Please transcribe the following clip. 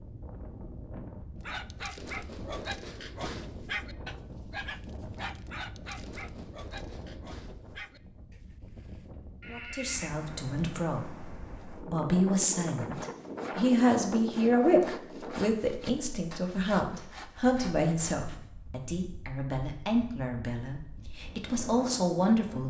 Rocked herself to and fro. Bobby was silent. He has been here a week, with the instinct of a hound, hunting by himself. Betty, Arabella, and Clarabella, it was all so wonderful